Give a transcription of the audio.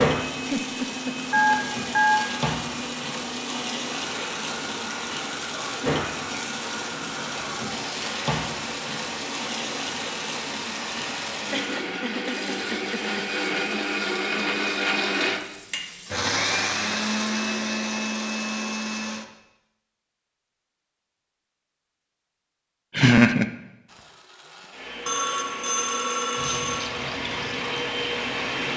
(no speech)